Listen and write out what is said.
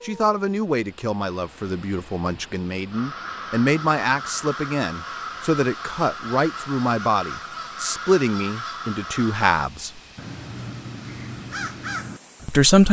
She thought of a new way to kill my love for the beautiful Munchkin maiden, and made my axe slip again, so that it cut right through my body, splitting me into 2 halves. After some time